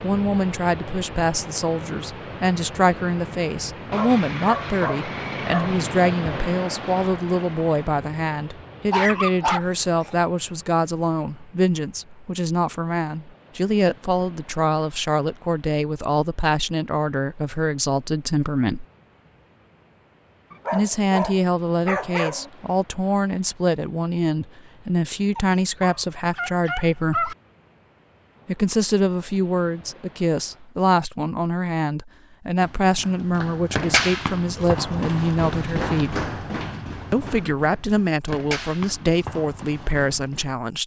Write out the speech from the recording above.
One woman tried to push past the soldiers, and to strike her in the face, a woman, not 30, and who was dragging a pale, squalid little boy by the hand. She had arrogated to herself that which was God's alone, vengeance, which is not for man. Juliette followed the trial of Charlotte Corday with all the passionate ardour of her exalted temperament. In his hand he held a leather case, all torn and split at one end, and a few tiny scraps of half-charred paper. It consisted of a few words, a kiss, the last one, on her hand, and that passionate murmur which had escaped from his lips when he knelt at her feet. "No figure wrapped in a mantle will from this day forth leave Paris unchallenged.